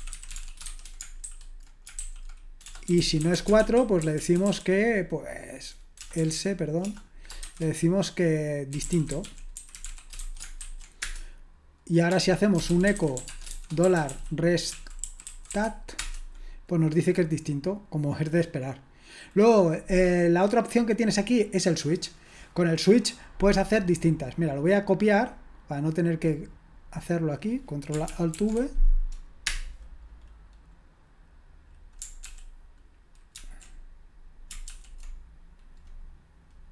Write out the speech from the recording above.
Y si no es 4, pues le decimos que, pues, else, perdón, le decimos que distinto. Y ahora si hacemos un echo $restat, pues nos dice que es distinto, como es de esperar. Luego, la otra opción que tienes aquí es el switch. Con el switch puedes hacer distintas. Mira, lo voy a copiar para no tener que hacerlo aquí. Control Alt V.